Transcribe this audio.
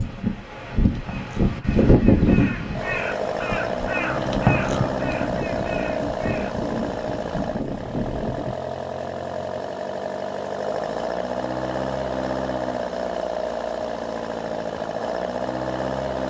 (no speech)